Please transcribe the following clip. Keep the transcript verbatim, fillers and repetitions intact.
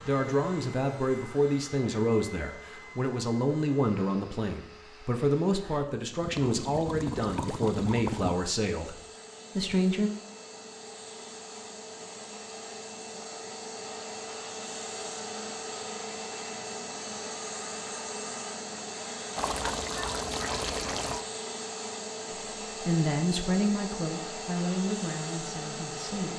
There are drawings of Avebury before these things arose there, when it was a lonely wonder on the plain. But for the most part, the destruction was already done before the Mayflower sailed. The stranger? And then, spreading my cloak, I lay on the ground and sank into sleep.